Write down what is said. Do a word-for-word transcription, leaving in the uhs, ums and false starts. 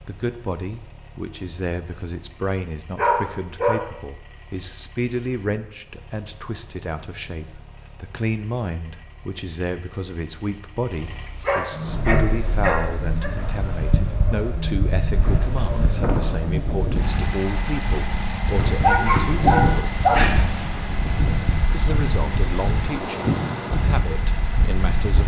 The good body, which is there because its brain is not quick and capable, is speedily wrenched and twisted out of shape. The clean mind, which is there because of its weak body, is speedily fouled and contaminated. No two ethical commandments have the same importance to all people, or to any two people. Is the result of long teaching, a habit in matters of